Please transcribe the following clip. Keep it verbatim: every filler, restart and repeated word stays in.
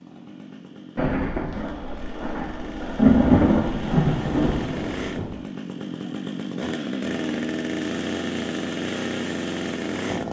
(no speech)